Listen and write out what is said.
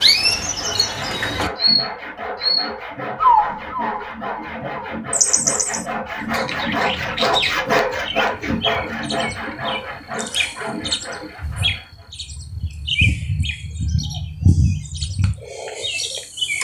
(no speech)